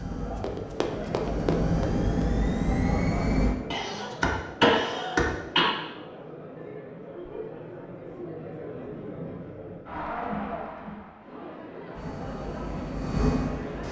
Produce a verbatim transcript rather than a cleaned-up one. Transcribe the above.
(no speech)